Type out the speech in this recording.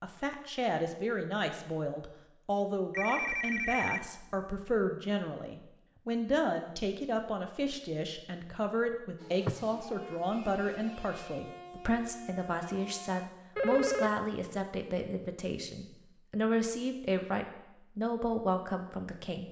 A fat shad is very nice boiled, although rock and bass are preferred generally. When done, take it up on a fish dish and cover it with egg sauce or drawn butter and parsley. The prince and the vizier's son most gladly accepted the invitation, and received a right noble welcome from the king.